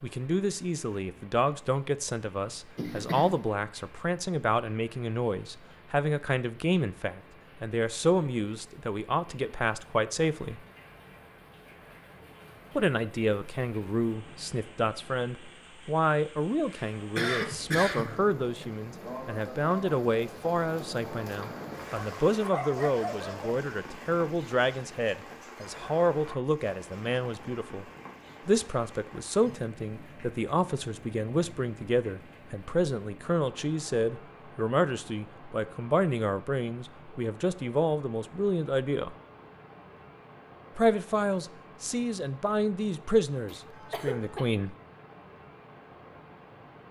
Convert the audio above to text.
We can do this easily if the dogs don't get scent of us, as all the blacks are prancing about and making a noise, having a kind of game in fact, and they are so amused that we ought to get past quite safely. What an idea of a kangaroo, sniffed Dot's friend. Why, a real kangaroo has smelt or heard those humans and have bounded away far out of sight by now. On the bosom of the robe was embroidered a terrible dragon's head, as horrible to look at as the man was beautiful. This prospect was so tempting that the officers began whispering together, and presently Colonel Cheese said, "Your Majesty, by combining our brains, we have just evolved the most brilliant idea." "Private Files, seize and bind these prisoners!" screamed the Queen.